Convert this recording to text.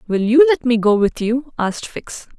"Will you let me go with you?" asked Fix.